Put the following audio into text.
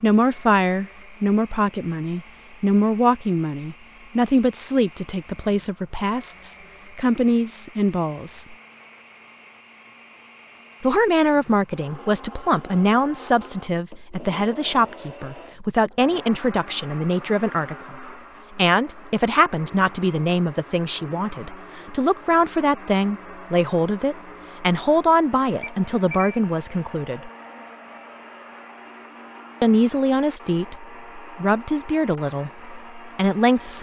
No more fire, no more pocket money, no more walking money, nothing but sleep to take the place of repasts, companies, and balls. Though her manner of marketing was to plump a noun substantive at the head of the shopkeeper without any introduction in the nature of an article, and, if it happened not to be the name of the thing she wanted, to look round for that thing, lay hold of it, and hold on by it until the bargain was concluded. Uneasily on his feet, rubbed his beard a little, and at length